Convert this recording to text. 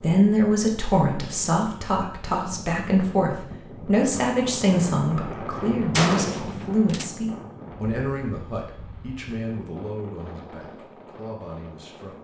Then there was a torrent of soft talk tossed back and forth. No savage sing-song, but clear, musical, fluent speech. When entering the hut, each man with a load on his back, Clawbody was struck